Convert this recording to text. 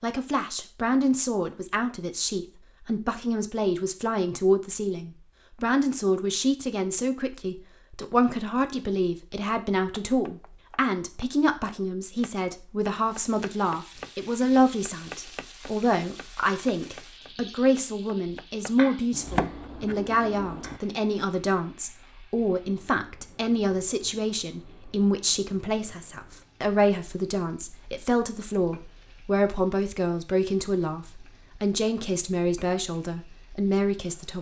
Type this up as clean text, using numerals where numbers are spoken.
Like a flash Brandon's sword was out of its sheath and Buckingham's blade was flying toward the ceiling. Brandon's sword was sheathed again so quickly that one could hardly believe it had been out at all. And, picking up Buckingham's, he said, with a half-smothered laugh, "It was a lovely sight, although, I think, a graceful woman is more beautiful in La Galliard than any other dance, or, in fact, any other situation in which she can place herself. Array her for the dance." It fell to the floor, whereupon both girls broke into a laugh, and Jane kissed Mary's bare shoulder, and Mary kissed the top